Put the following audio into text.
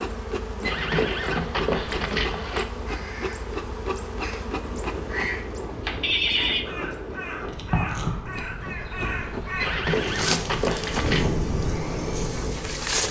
(no speech)